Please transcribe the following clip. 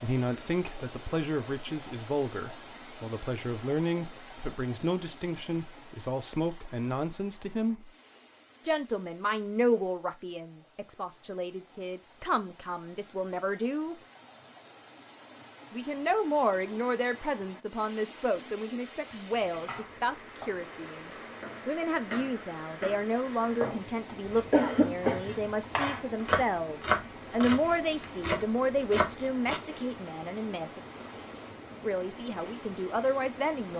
Can he not think that the pleasure of riches is vulgar, while the pleasure of learning, if it brings no distinction, is all smoke and nonsense to him? Gentlemen, my noble ruffians, expostulated Kidd. Come, this will never do. We can no more ignore their presence upon this boat than we can expect whales to spout kerosene. Women have views now. They are no longer content to be looked at merely. They must see for themselves. And the more they see, the more they wish to domesticate man and emancipate. Really see how we can do otherwise than ignore